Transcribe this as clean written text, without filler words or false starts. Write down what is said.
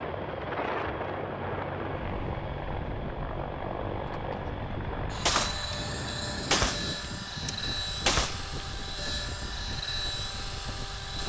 (no speech)